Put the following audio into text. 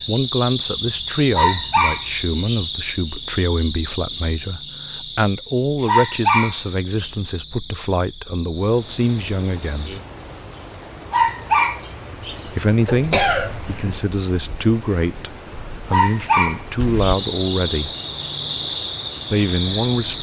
One glance at this trio, writes Schumann of the Schubert Trio in B-flat major, and all the wretchedness of existence is put to flight and the world seems young again. If anything, he considers this too great and the instrument too loud already, save in one respect.